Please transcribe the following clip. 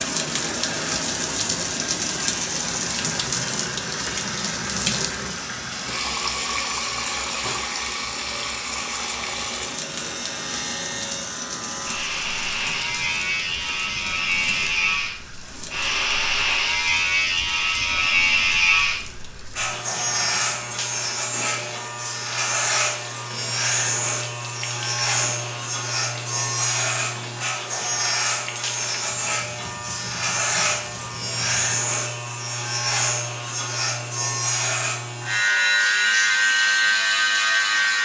(no speech)